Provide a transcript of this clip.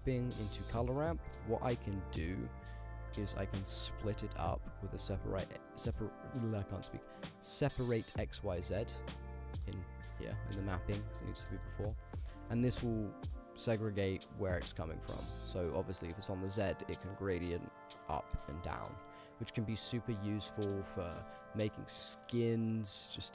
wrapping into color ramp, what I can do is I can split it up with a separate XYZ in here in the mapping, because it needs to be before, and this will segregate where it's coming from. So obviously if it's on the Z, it can gradient up and down, which can be super useful for making skins, just